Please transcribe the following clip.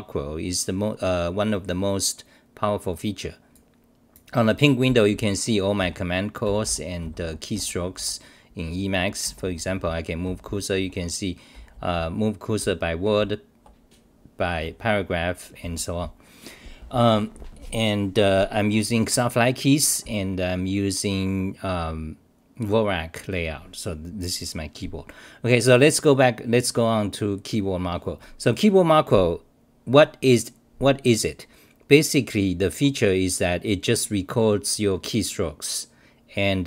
macro is the one of the most powerful feature. On the pink window, you can see all my command calls and keystrokes in Emacs. For example, I can move cursor. You can see move cursor by word, by paragraph, and so on. I'm using Softlike keys, and I'm using Vorak layout. So this is my keyboard. Okay, so let's go back. Let's go on to keyboard macro. So keyboard macro, what is it? Basically, the feature is that it just records your keystrokes, and